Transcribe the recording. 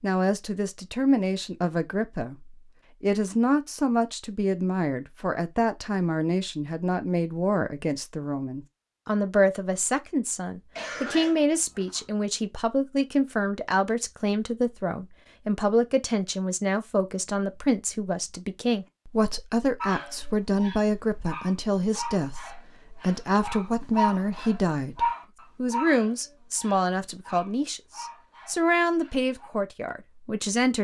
Now, as to this determination of Agrippa, it is not so much to be admired, for at that time our nation had not made war against the Romans. On the birth of a second son, the king made a speech in which he publicly confirmed Albert's claim to the throne, and public attention was now focused on the prince who was to be king. What other acts were done by Agrippa until his death, and after what manner he died? Whose rooms, small enough to be called niches, surround the paved courtyard, which is entered